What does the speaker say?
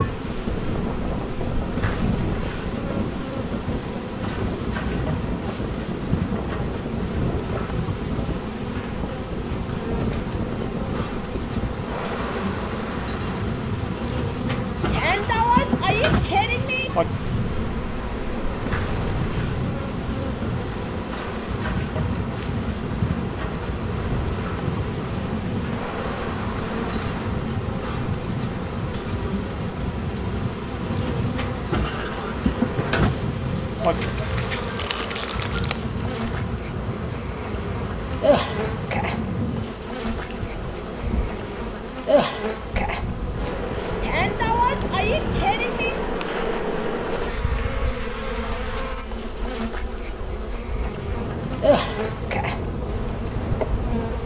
$10? Are you kidding me? What? Okay. Okay. $10? Are you kidding me? Okay.